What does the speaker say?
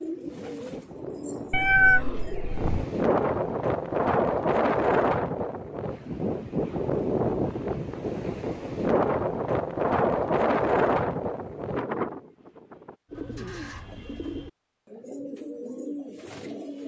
(no speech)